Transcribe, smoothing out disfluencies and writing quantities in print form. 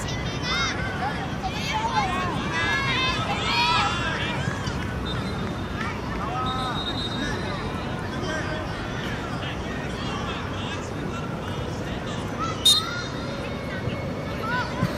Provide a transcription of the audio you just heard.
(no speech)